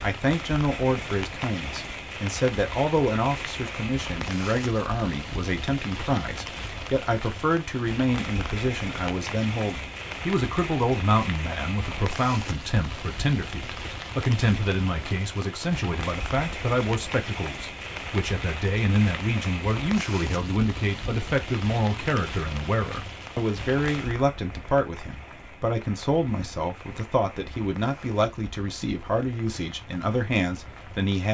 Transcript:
I thanked General Ord for his kindness, and said that although an officer's commission in the regular army was a tempting prize, yet I preferred to remain in the position I was then holding. He was a crippled old mountain man with a profound contempt for tenderfeet, a contempt that in my case was accentuated by the fact that I wore spectacles, which at that day and in that region were usually held to indicate a defective moral character in the wearer. I was very reluctant to part with him, but I consoled myself with the thought that he would not be likely to receive harder usage in other hands than he had